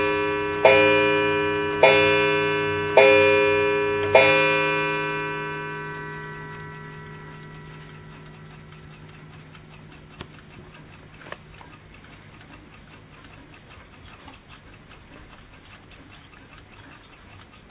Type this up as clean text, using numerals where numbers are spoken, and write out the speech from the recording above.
(no speech)